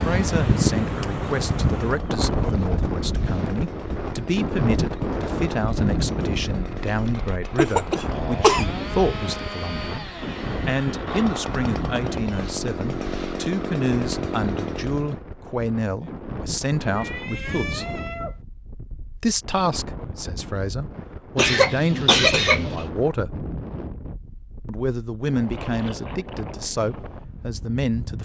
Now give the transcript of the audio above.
Fraser has sent a request to the directors of the North West Company to be permitted to fit out an expedition down the Great River, which he thought was the Columbia, and in the spring of 1807 2 canoes under Jules Quesnel were sent out with goods. "This task," says Fraser, "was as dangerous as going by water," whether the women became as addicted to soap as the men to the